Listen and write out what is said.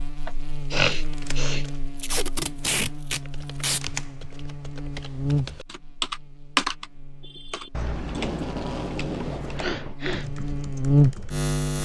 (no speech)